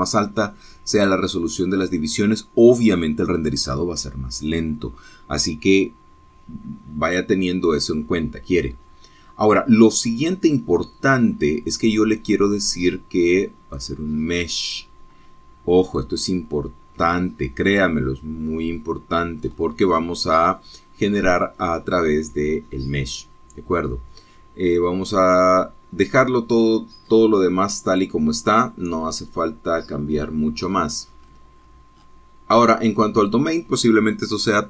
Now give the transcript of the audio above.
más alta sea la resolución de las divisiones, obviamente el renderizado va a ser más lento. Así que vaya teniendo eso en cuenta, quiere. Ahora, lo siguiente importante es que yo le quiero decir que va a ser un mesh. Ojo, esto es importante, créamelo, es muy importante porque vamos a generar a través del mesh, ¿de acuerdo? Vamos a dejarlo todo lo demás tal y como está, no hace falta cambiar mucho más. Ahora, en cuanto al domain, posiblemente esto sea